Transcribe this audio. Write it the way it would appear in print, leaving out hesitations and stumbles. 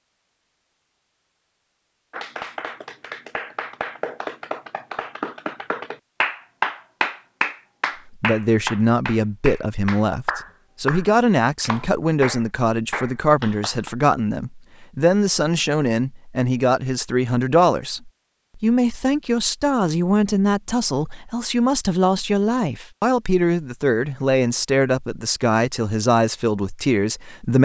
That there should not be a bit of him left. So he got an axe and cut windows in the cottage, for the carpenters had forgotten them. Then the sun shone in, and he got his $300. "You may thank your stars you weren't in that tussle, else you must have lost your life." While Peter III lay and stared up at the sky till his eyes filled with tears, the